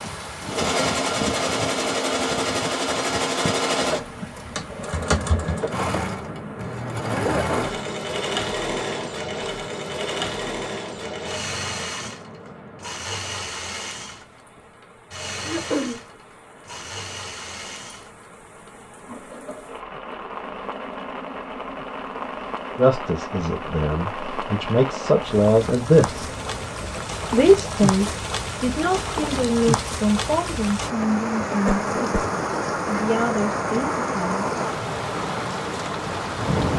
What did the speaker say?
Justice is it, then, which makes such laws as this. These things did not hinder me from following some reasons the others did.